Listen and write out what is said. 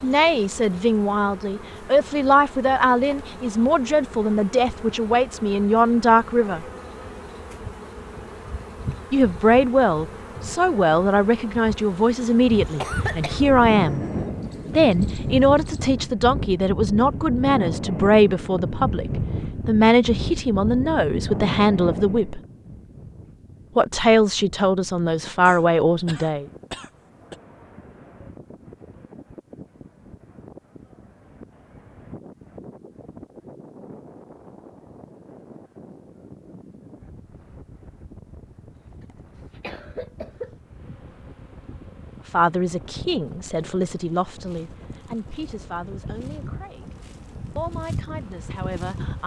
"Nay," said Ving wildly, "earthly life without Ah Lin is more dreadful than the death which awaits me in yon dark river." "You have brayed well, so well that I recognized your voices immediately, and here I am." Then, in order to teach the donkey that it was not good manners to bray before the public, the manager hit him on the nose with the handle of the whip. What tales she told us on those faraway autumn days. "Father is a king," said Felicity loftily, "and Peter's father was only a Craig. For my kindness, however,